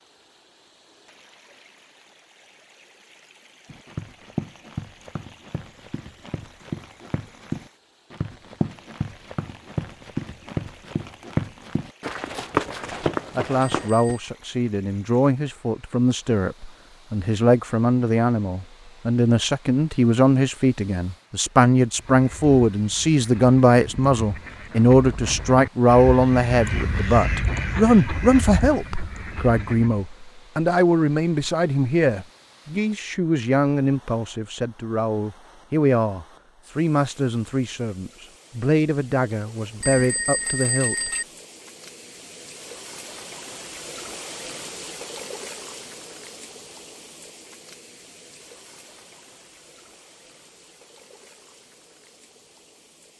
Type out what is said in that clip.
At last Raoul succeeded in drawing his foot from the stirrup and his leg from under the animal, and in a second he was on his feet again. The Spaniard sprang forward and seized the gun by its muzzle, in order to strike Raoul on the head with the butt. "Run! Run for help!" cried Grimaud, "and I will remain beside him here." Guiche, who was young and impulsive, said to Raoul, "Here we are, 3 masters and 3 servants." The blade of a dagger was buried up to the hilt.